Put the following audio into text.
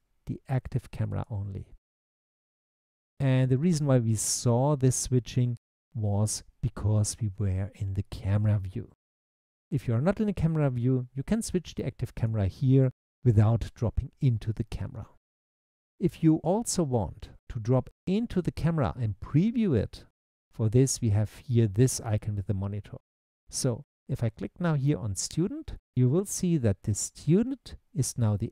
the active camera only. And the reason why we saw this switching was because we were in the camera view. If you are not in the camera view, you can switch the active camera here without dropping into the camera. If you also want to drop into the camera and preview it, for this we have here this icon with the monitor. So if I click now here on student, you will see that the student is now the